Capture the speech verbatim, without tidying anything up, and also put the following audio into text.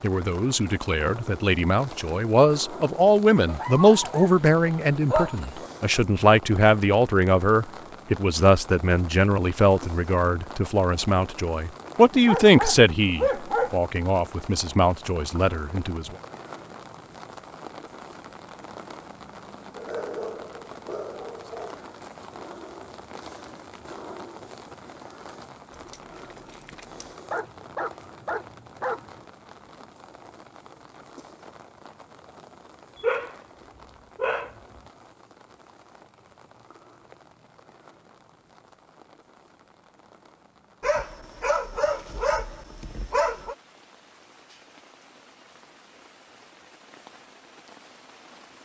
There were those who declared that Lady Mountjoy was, of all women, the most overbearing and impertinent. I shouldn't like to have the altering of her. It was thus that men generally felt in regard to Florence Mountjoy. "What do you think?" said he, walking off with Missus Mountjoy's letter into his wallet.